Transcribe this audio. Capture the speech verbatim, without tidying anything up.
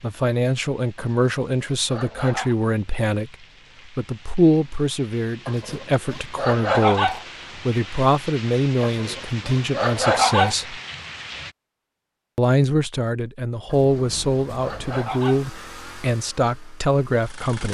The financial and commercial interests of the country were in panic, but the pool persevered in its effort to corner gold, with a profit of many millions contingent on success. Lines were started, and the whole was sold out to the Gould and Stock Telegraph Company.